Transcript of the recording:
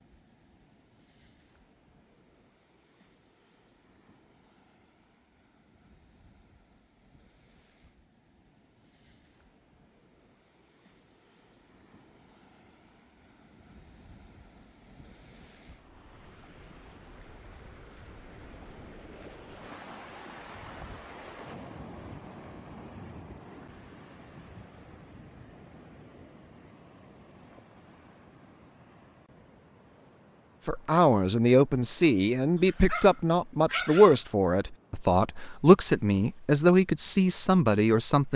For hours in the open sea, and be picked up not much the worse for it, the thought looks at me as though he could see somebody or something